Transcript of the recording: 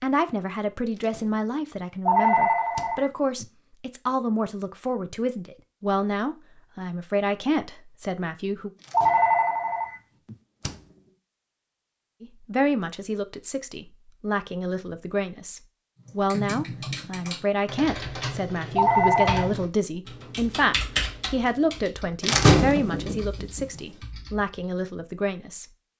And I've never had a pretty dress in my life that I can remember. But of course it's all the more to look forward to, isn't it? Well now, I'm afraid I can't, said Matthew, who very much as he looked at 60, lacking a little of the grayness. Well now, I'm afraid I can't, said Matthew, who was getting a little dizzy. In fact, he had looked at 20 very much as he looked at 60, lacking a little of the grayness.